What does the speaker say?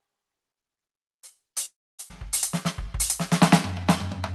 (no speech)